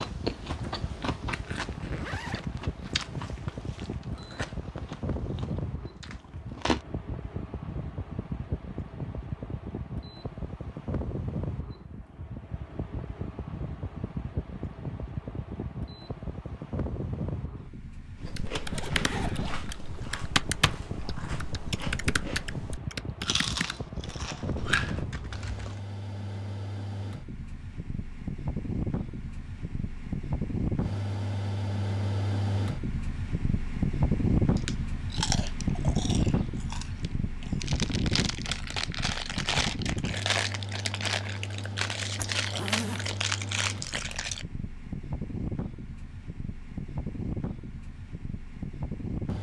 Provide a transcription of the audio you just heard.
(no speech)